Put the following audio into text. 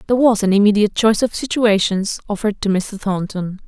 There was an immediate choice of situations offered to Mr. Thornton.